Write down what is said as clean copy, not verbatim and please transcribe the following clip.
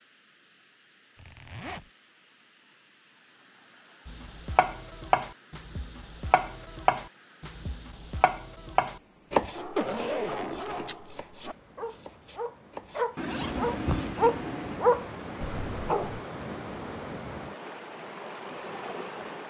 (no speech)